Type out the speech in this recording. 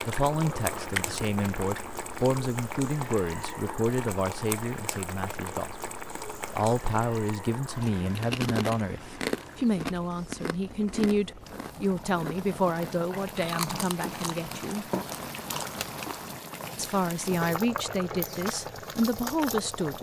The following text of the same import forms the concluding words recorded of our Saviour in St. Matthew's Gospel. All power is given to me in heaven and on earth. She made no answer, and he continued, "You'll tell me before I go what day I'm to come back and get you." As far as the eye reached they did this, and the beholder stood